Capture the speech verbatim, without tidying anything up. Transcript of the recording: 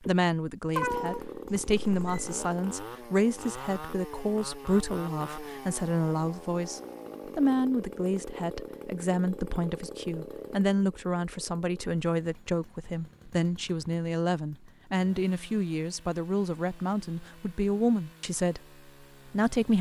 The man with the glazed head, mistaking the master's silence, raised his head with a coarse, brutal laugh and said in a loud voice. The man with the glazed head examined the point of his cue and then looked around for somebody to enjoy the joke with him. Then she was nearly eleven, and in a few years, by the rules of Red Mountain, would be a woman. She said, "Now take me